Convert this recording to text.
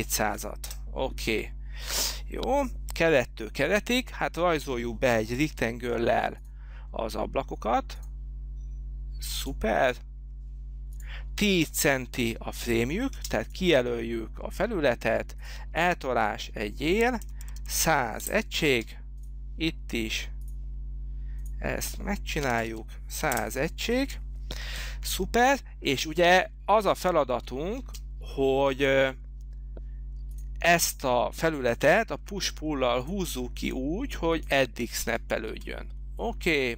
200-at. Oké. Jó. Kelettől keletig. Hát rajzoljuk be egy rectangle-lel az ablakokat. Szuper. 10 centi a frémjük, tehát kijelöljük a felületet, eltolás egy él, 100 egység, itt is ezt megcsináljuk, 100 egység, szuper, és ugye az a feladatunk, hogy ezt a felületet a push-pull-al húzzuk ki úgy, hogy eddig snappelődjön. Oké.